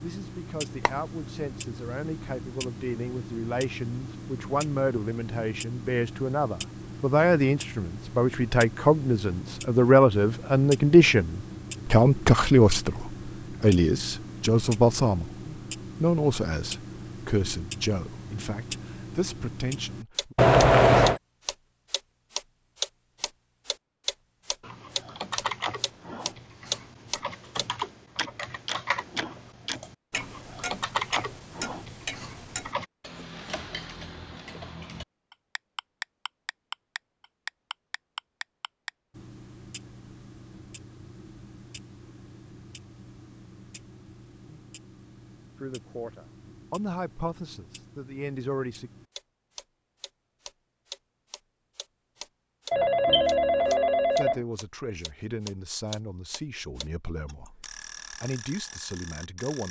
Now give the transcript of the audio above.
This is because the outward senses are only capable of dealing with the relations which one mode of limitation bears to another, for they are the instruments by which we take cognizance of the relative and the condition. Count Cagliostro, alias Joseph Balsamo, known also as Cursed Joe. In fact, this pretension... through the quarter, on the hypothesis that the end is already that there was a treasure hidden in the sand on the seashore near Palermo, and induced the silly man to go one